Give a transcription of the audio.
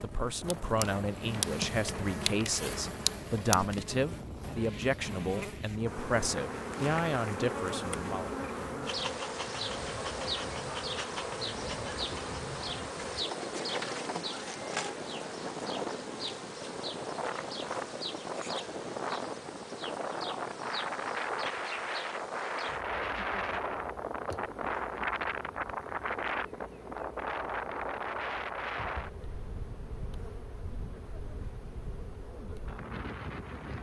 The personal pronoun in English has three cases: the dominative, the objectionable, and the oppressive. The ion differs from the molecule.